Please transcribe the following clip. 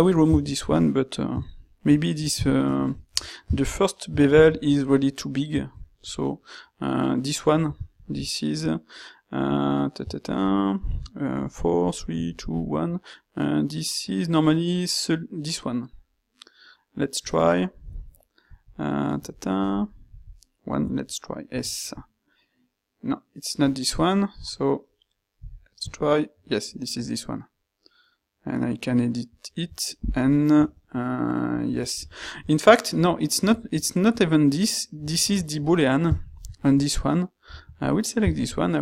I will remove this one, but maybe this the first bevel is really too big. So this one, this is 4, 3, 2, 1. This is normally this one. Let's try. 1. Let's try S. No, it's not this one. So let's try. Yes, this is this one. And I can edit it, and yes. In fact, no, it's not even this. This is the Boolean on this one. I will select this one.